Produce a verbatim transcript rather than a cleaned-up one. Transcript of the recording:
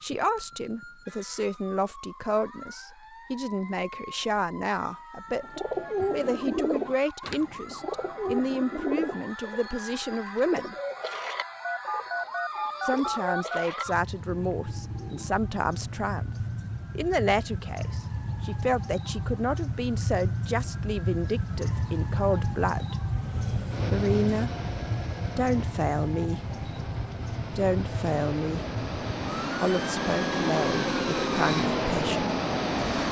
She asked him with a certain lofty coldness — he didn't make her shy now a bit — whether he took a great interest in the improvement of the position of women. Sometimes they excited remorse, and sometimes triumph. In the latter case, she felt that she could not have been so justly vindictive in cold blood. "Verena, don't fail me, don't fail me." Olive spoke low with kindly passion.